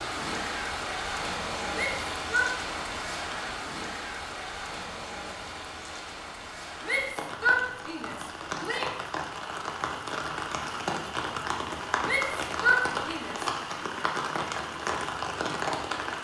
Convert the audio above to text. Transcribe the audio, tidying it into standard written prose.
(no speech)